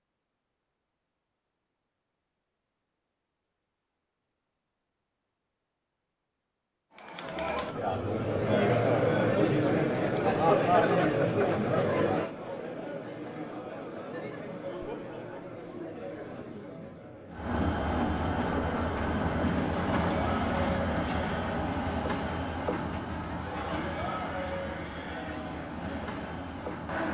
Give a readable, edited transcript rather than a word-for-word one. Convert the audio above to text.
(no speech)